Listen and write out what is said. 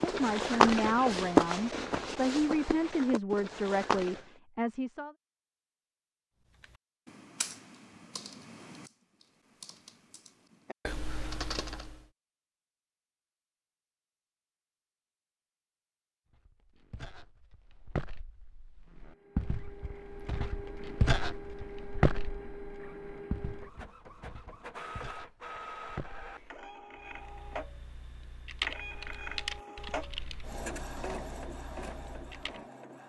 My turn now, Ram. But he repented his words directly, as he saw...